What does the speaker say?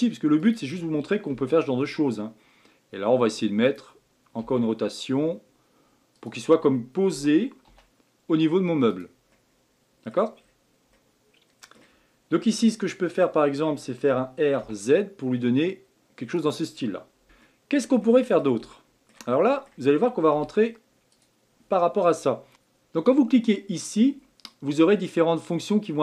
parce que le but c'est juste vous montrer qu'on peut faire ce genre de choses. Hein. Et là on va essayer de mettre encore une rotation pour qu'il soit comme posé au niveau de mon meuble. D'accord? Donc ici ce que je peux faire par exemple c'est faire un RZ pour lui donner quelque chose dans ce style là. Qu'est-ce qu'on pourrait faire d'autre? Alors là vous allez voir qu'on va rentrer par rapport à ça. Donc quand vous cliquez ici, vous aurez différentes fonctions qui vont